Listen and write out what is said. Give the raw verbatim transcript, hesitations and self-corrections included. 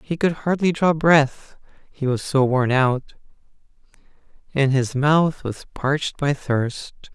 He could hardly draw breath, he was so worn out, and his mouth was parched by thirst.